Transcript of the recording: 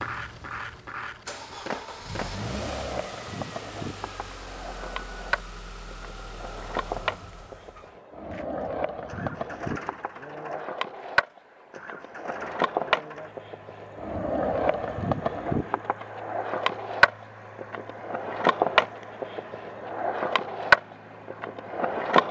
(no speech)